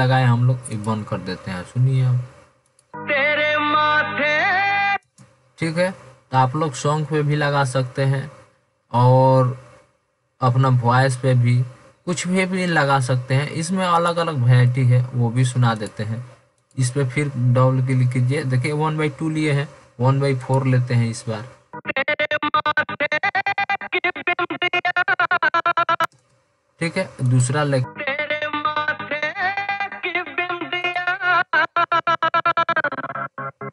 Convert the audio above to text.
लगाए हम लोग, एक बंद कर देते हैं, सुनिए अब। तेरे माथे, ठीक है। तो आप लोग सॉन्ग पे भी लगा सकते हैं और अपना वॉइस पे भी कुछ भी लगा सकते हैं। इसमें अलग अलग वैरायटी है, वो भी सुना देते हैं। इस पे फिर डबल क्लिक कीजिए, देखिए 1/2 लिए हैं, 1/4 लेते हैं इस बार। ठीक है, दूसरा ले,